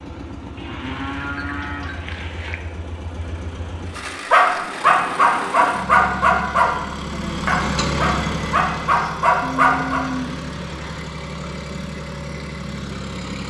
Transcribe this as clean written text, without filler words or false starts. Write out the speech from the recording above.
(no speech)